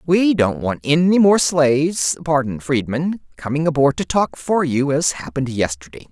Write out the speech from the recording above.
We don't want any more slaves, freedmen, coming aboard to talk for you as happened yesterday.